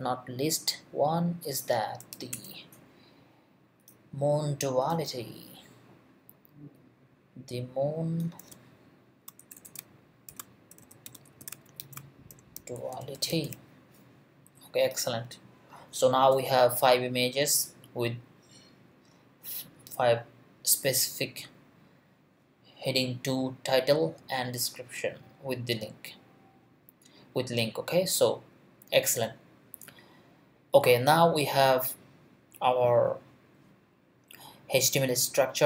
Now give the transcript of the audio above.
not least one, is that the mone duality. The mone duality. Okay, excellent. So now we have 5 images with 5 specific heading to title and description with the link. Okay, so excellent. Okay, now we have our HTML structure.